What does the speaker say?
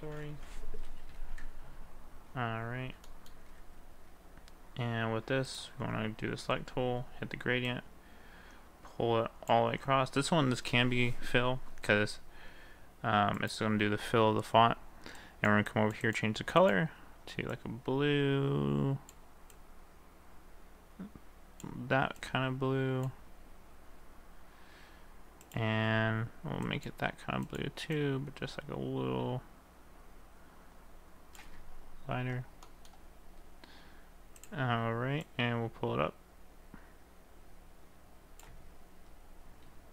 story. Alright. And with this, we're going to do the select tool, hit the gradient, pull it all the way across. This can be fill because it's going to do the fill of the font. And we're going to come over here, change the color to like a blue, that kind of blue, and we'll make it that kind of blue too, but just like a little lighter. Alright, and we'll pull it up.